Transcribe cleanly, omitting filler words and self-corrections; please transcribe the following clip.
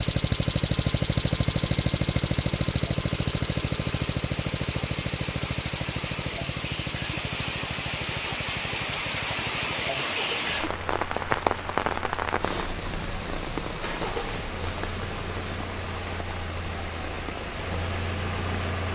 (no speech)